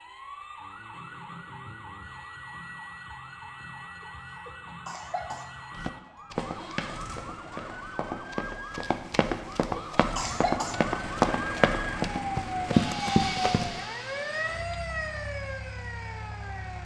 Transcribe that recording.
(no speech)